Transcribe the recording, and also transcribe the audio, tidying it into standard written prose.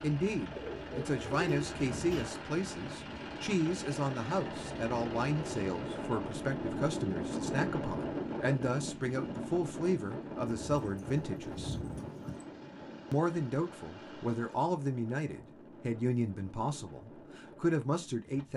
Indeed, in such finest caseous places, cheese is on the house at all wine sales for prospective customers to snack upon, and thus bring out the full flavor of the cellared vintages. More than doubtful whether all of them united, had union been possible, could have mustered 8,000